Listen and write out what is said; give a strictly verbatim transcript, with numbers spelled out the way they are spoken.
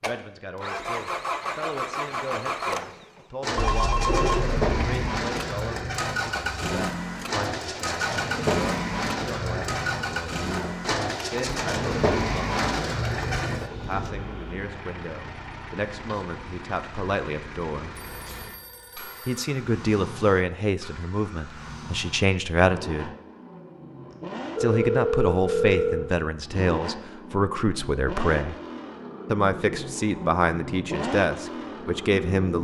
Redmond's got orders too. Fellow would see him go ahead for him. Told me a while ago. Great place, fella. Then I noticed passing the nearest window. The next moment, he tapped politely at the door. He'd seen a good deal of flurry and haste in her movement as she changed her attitude. Still, he could not put a whole faith in veterans' tales, for recruits were their prey. To my fixed seat behind the teacher's desk, which gave him the